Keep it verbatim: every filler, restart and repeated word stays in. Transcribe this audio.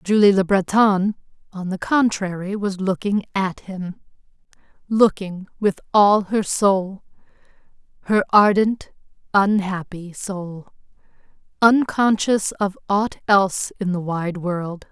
Julie Le Breton, on the contrary, was looking at him, looking with all her soul, her ardent, unhappy soul, unconscious of aught else in the wide world.